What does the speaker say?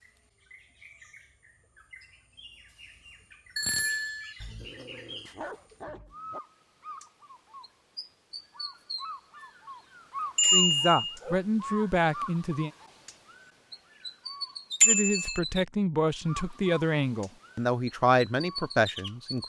Things up. Breton drew back into the his protecting bush and took the other angle. And though he tried many professions, including